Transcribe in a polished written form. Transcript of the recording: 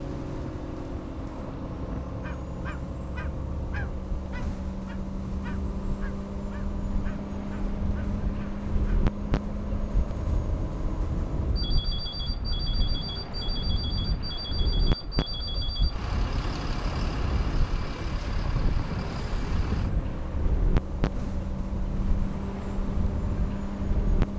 (no speech)